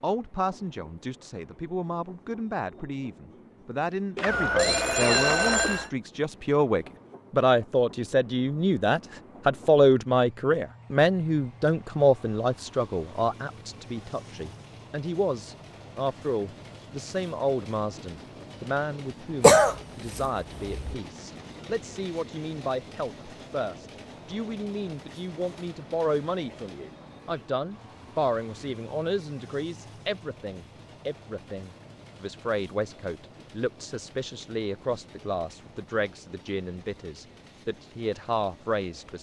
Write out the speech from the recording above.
Old Parson Jones used to say that people were marbled good and bad pretty even. But that didn't everybody. There were one or two streaks just pure wicked. But I thought you said you knew that, had followed my career. Men who don't come off in life's struggle are apt to be touchy. And he was, after all, the same old Marsden, the man with whom he desired to be at peace. Let's see what you mean by help first. Do you really mean that you want me to borrow money from you? I've done, barring receiving honours and degrees, everything. His frayed waistcoat looked suspiciously across the glass with the dregs of the gin and bitters that he had half raised with